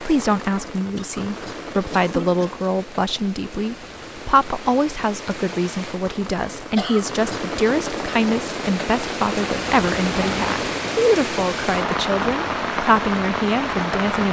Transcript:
"Please don't ask me, Lucy," replied the little girl, blushing deeply. "Papa always has a good reason for what he does, and he is just the dearest, kindest, and best father that ever anybody had." "Beautiful!" cried the children, clapping their hands and dancing